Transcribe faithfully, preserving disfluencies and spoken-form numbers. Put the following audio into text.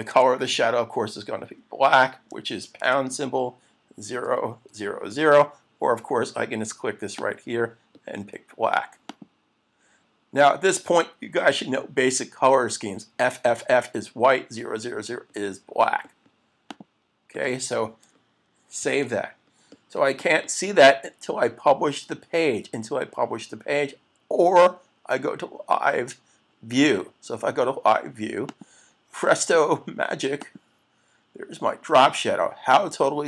The color of the shadow, of course, is going to be black, which is pound symbol zero, zero, zero. Or, of course, I can just click this right here and pick black. Now, at this point, you guys should know basic color schemes. F F F is white, zero, zero, zero is black. Okay, so save that. So I can't see that until I publish the page, until I publish the page, or I go to Live View. So if I go to Live View, presto magic, there's my drop shadow. How totally